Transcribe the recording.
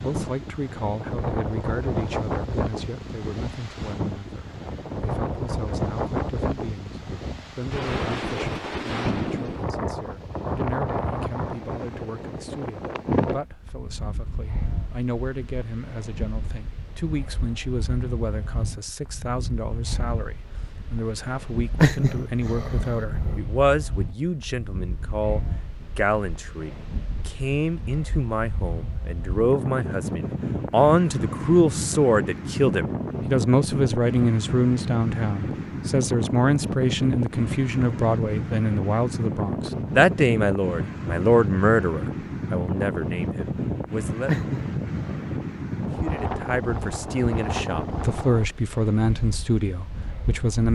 Both liked to recall how they had regarded each other when as yet they were nothing to one another. They felt themselves now quite different beings. Then they were artificial, now natural and sincere. Ordinarily, he cannot be bothered to work at the studio. But, philosophically, I know where to get him as a general thing. 2 weeks when she was under the weather cost us $6,000 salary, and there was half a week we couldn't do any work without her. It was what you gentlemen call gallantry. Came into my home and drove my husband onto the cruel sword that killed him. He does most of his writing in his rooms downtown. Says there's more inspiration in the confusion of Broadway than in the wilds of the Bronx. That day, my lord murderer, I will never name him, was executed at Tyburn for stealing in a shop. The flourish before the Manton studio, which was in the